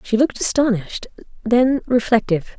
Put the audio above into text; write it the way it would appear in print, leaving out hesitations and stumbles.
She looked astonished, then reflective.